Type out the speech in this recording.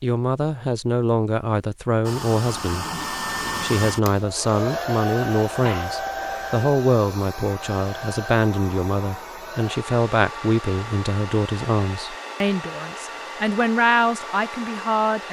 Your mother has no longer either throne or husband. She has neither son, money, nor friends. The whole world, my poor child, has abandoned your mother, and she fell back weeping into her daughter's arms. Endurance, and when roused I can be hard